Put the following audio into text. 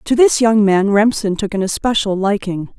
To this young man Remsen took an especial liking.